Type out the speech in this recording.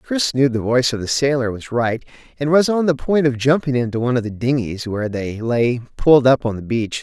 Chris knew the voice of the sailor was right and was on the point of jumping into one of the dinghies where they lay pulled up on the beach